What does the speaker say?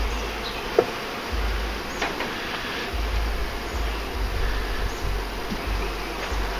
(no speech)